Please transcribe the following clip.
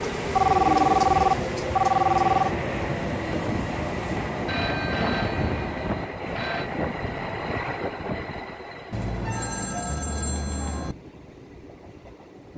(no speech)